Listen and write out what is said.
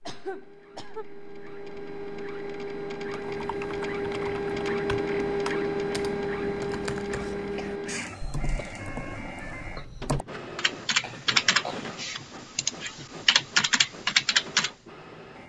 (no speech)